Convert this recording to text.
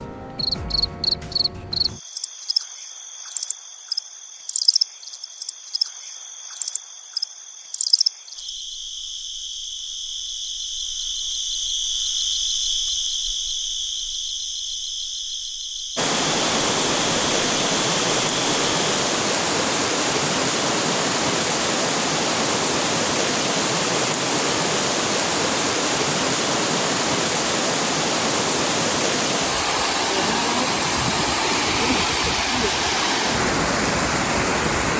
(no speech)